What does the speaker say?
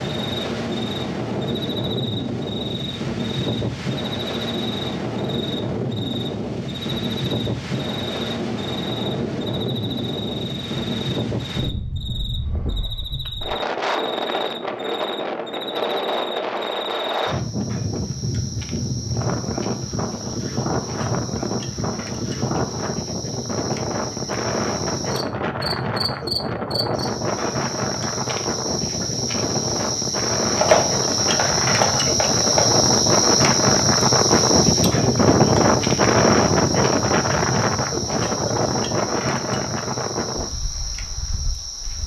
(no speech)